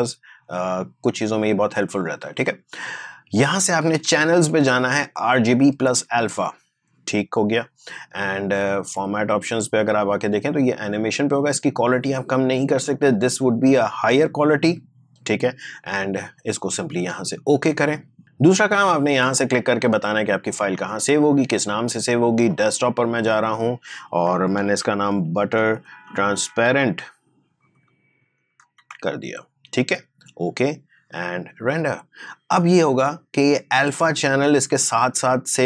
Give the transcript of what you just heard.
कुछ चीज़ों में ये बहुत हेल्पफुल रहता है। ठीक है, यहाँ से आपने चैनल्स पे जाना है RGB प्लस अल्फा, ठीक हो गया। एंड फॉर्मेट ऑप्शंस पे अगर आप आके देखें तो ये एनिमेशन पे होगा, इसकी क्वालिटी आप कम नहीं कर सकते, this would be a higher quality. ठीक है, एंड इसको सिंपली यहाँ से ओके करें। दूसरा काम आपने यहाँ से क्लिक करके बताना है कि आपकी फाइल कहाँ सेव होगी, किस नाम से सेव होगी। डेस्कटॉप पर मैं जा रहा हूँ और मैंने इसका नाम बटर ट्रांसपेरेंट कर दिया। ठीक है, ओके एंड रेंडर। अब ये होगा कि ये अल्फा चैनल इसके साथ साथ से